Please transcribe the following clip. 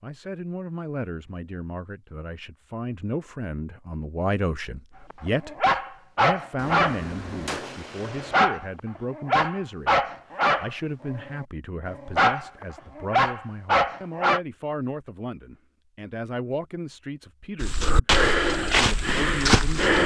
I said in one of my letters, my dear Margaret, that I should find no friend on the wide ocean. Yet I have found a man who, before his spirit had been broken by misery, I should have been happy to have possessed as the brother of my heart. I am already far north of London, and as I walk in the streets of Petersburg,